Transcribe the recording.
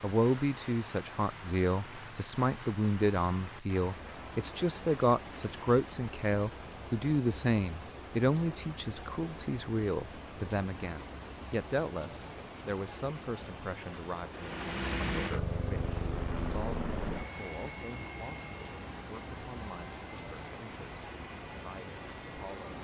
woe be to such hot zeal to smite the wounded on the field. It's just they got such groats in Kale who do the same. It only teaches cruelty's real to them again. Yet doubtless there was some first impression derived from this unperturbed faith, involved in the vessel also in philosophism that worked upon the minds of the first thinkers, decided, hollow,